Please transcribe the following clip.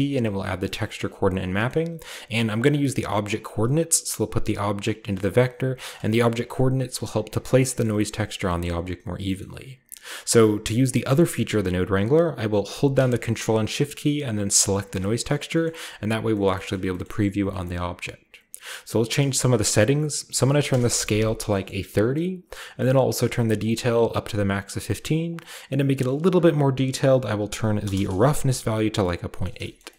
and it will add the texture coordinate and mapping. And I'm going to use the object coordinates, so we'll put the object into the vector, and the object coordinates will help to place the noise texture on the object more evenly. So to use the other feature of the Node Wrangler, I will hold down the Control and Shift key and then select the noise texture, and that way we'll actually be able to preview it on the object. So let's change some of the settings. So I'm going to turn the scale to like a 30, and then I'll also turn the detail up to the max of 15, and to make it a little bit more detailed, I will turn the roughness value to like a 0.8.